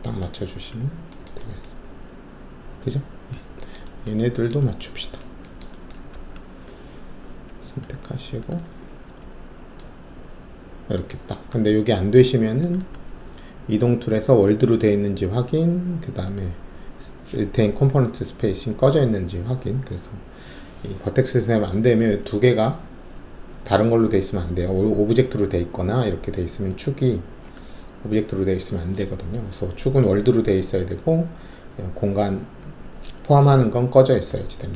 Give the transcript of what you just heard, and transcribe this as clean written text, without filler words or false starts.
딱 맞춰주시면 되겠습니다. 그죠? 얘네들도 맞춥시다. 선택하시고 이렇게 딱. 근데 여기 안 되시면은 이동 툴에서 월드로 되어 있는지 확인, 그 다음에 retain component spacing 꺼져 있는지 확인. 그래서 이 버텍스 스냅 안 되면 두 개가 다른 걸로 되어 있으면 안 돼요. 오브젝트로 되어 있거나 이렇게 되어 있으면 축이 오브젝트로 되어 있으면 안 되거든요. 그래서 축은 월드로 되어 있어야 되고 공간 포함하는 건 꺼져 있어야지 됩니다.